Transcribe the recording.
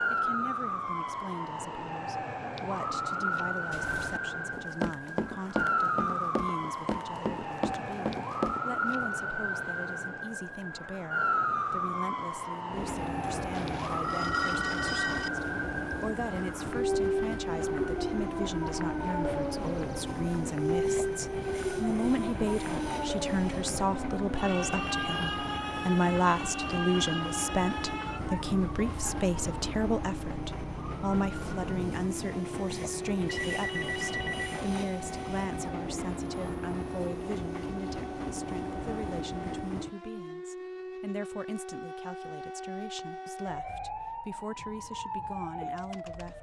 It can never have been explained, I suppose. What, to devitalize perception such as mine, the contact of mortal beings with each other appears to be. Let no one suppose that it is an easy thing to bear, the relentlessly lucid understanding that I then first exercised, or that in its first enfranchisement the timid vision does not yearn for its old screens and mists. In the moment he bade her, she turned her soft little petals up to him, and my last delusion was spent. There came a brief space of terrible effort. All my fluttering, uncertain forces strained to the utmost. The merest glance of our sensitive, unfoiled vision can detect the strength of the relation between two beings, and therefore instantly calculate its duration. Was left, before Teresa should be gone and Alan bereft